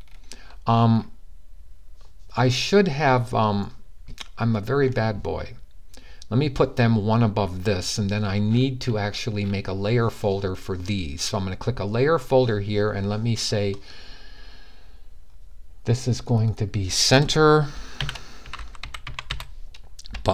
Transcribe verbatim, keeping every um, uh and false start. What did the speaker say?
Um, I should have, um, I'm a very bad boy. Let me put them one above this, and then I need to actually make a layer folder for these. So I'm going to click a layer folder here, and let me say this is going to be center